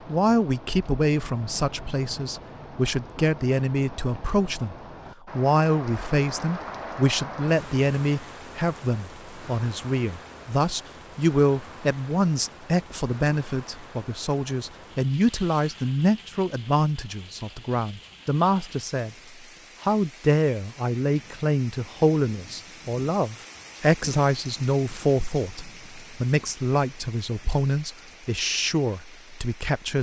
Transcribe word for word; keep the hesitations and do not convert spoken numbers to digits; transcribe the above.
While we keep away from such places, we should get the enemy to approach them. While we face them, we should let the enemy have them on his rear. Thus, you will at once act for the benefit of your soldiers and utilize the natural advantages of the ground. The Master said, "How dare I lay claim to holiness or love?" Exercises no forethought, but makes light of his opponents, is sure to be captured